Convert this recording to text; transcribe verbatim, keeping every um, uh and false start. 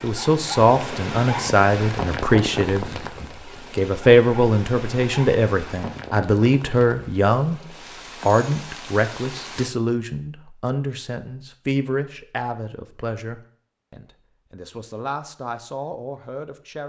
It was so soft and unexcited and appreciative, gave a favorable interpretation to everything. I believed her young, ardent, reckless, disillusioned, under sentence, feverish, avid of pleasure. And, and this was the last I saw or heard of Cherry.